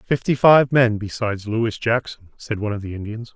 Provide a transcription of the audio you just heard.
55 men besides Lewis Jackson, said one of the Indians.